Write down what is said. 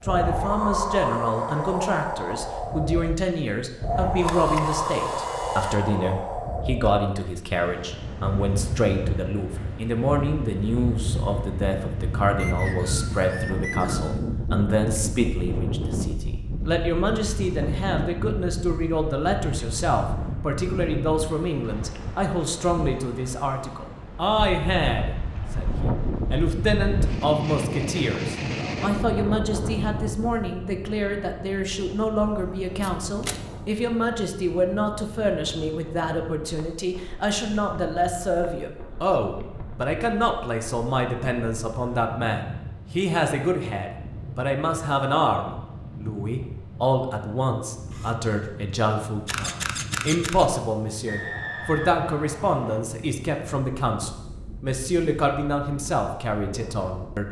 Try the famous general and contractors who during 10 years have been robbing the state. After dinner, he got into his carriage and went straight to the Louvre. In the morning, the news of the death of the cardinal was spread through the castle, and then speedily reached the city. Let your majesty then have the goodness to read all the letters yourself, particularly those from England. I hold strongly to this article. I had, said he, a lieutenant of musketeers. I thought your majesty had this morning declared that there should no longer be a council. If your majesty were not to furnish me with that opportunity, I should not the less serve you. Oh, but I cannot place all my dependence upon that man. He has a good head, but I must have an arm. Louis, all at once, uttered a joyful "Impossible, monsieur, for that correspondence is kept from the council. Monsieur le Cardinal himself carried it on."